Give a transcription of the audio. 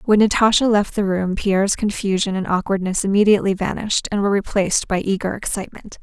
When Natasha left the room, Pierre's confusion and awkwardness immediately vanished and were replaced by eager excitement.